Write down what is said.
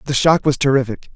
The shock was terrific.